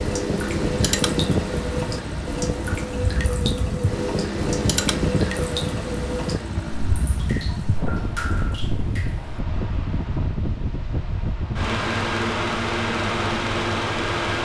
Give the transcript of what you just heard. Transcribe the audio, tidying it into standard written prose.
(no speech)